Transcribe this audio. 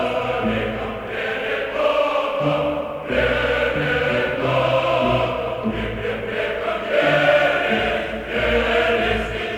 (no speech)